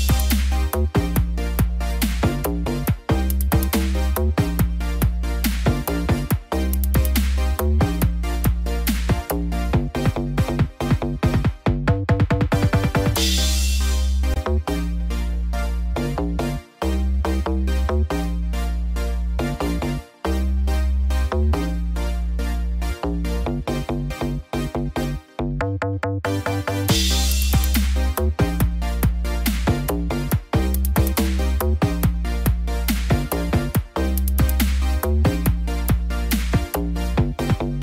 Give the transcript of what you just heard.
(no speech)